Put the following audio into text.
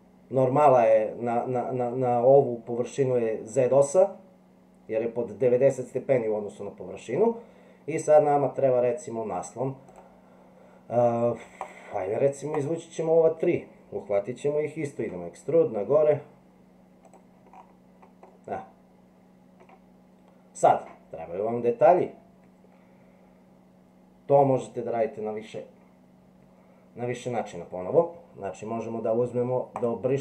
Normala je na ovu površinu je Z-osa, jer je pod 90 stepeni u odnosu na površinu. I sad nama treba recimo naslon. Ajde recimo izvući ćemo ova 3. Uhvatit ćemo ih isto, idemo extrude na gore. Sad, trebaju vam detalji. To možete da radite na više načina ponovo. Znači možemo da uzmemo, da